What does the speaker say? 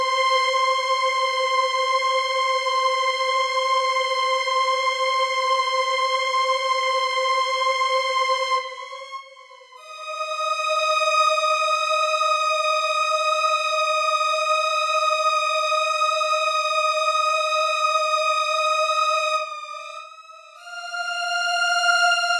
(no speech)